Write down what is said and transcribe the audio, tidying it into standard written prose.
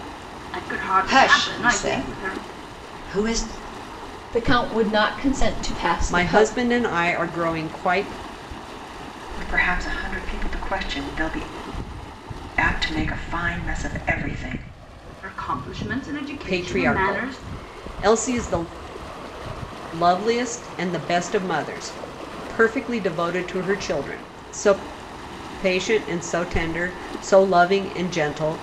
That could hardly happen, I think. Who is... The Count would not consent to pass. My husband and I are growing quite... With perhaps 100 people to question, they'll be apt to make a fine mess of everything. Her accomplishments and education and manners. Elsie is the loveliest and the best of mothers, perfectly devoted to her children, so patient and so tender, so loving and gentle,